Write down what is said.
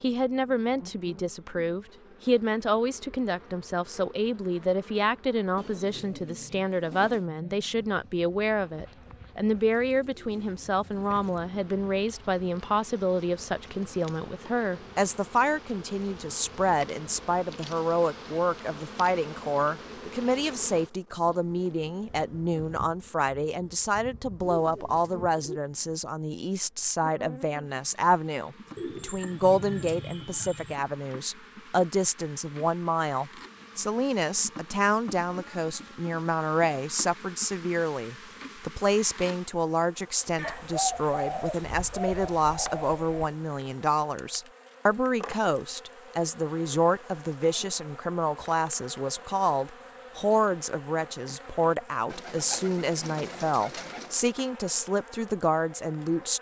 He had never meant to be disapproved. He had meant always to conduct himself so ably that if he acted in opposition to the standard of other men, they should not be aware of it. And the barrier between himself and Romola had been raised by the impossibility of such concealment with her. As the fire continued to spread in spite of the heroic work of the Fighting Corps, the Committee of Safety called a meeting at noon on Friday and decided to blow up all the residences on the east side of Van Ness Avenue, between Golden Gate and Pacific Avenues, a distance of 1 mile. Salinas, a town down the coast near Monterey, suffered severely, the place being to a large extent destroyed, with an estimated loss of over $1 million. Barbary Coast, as the resort of the vicious and criminal classes was called, hordes of wretches poured out as soon as night fell, seeking to slip through the guards and loot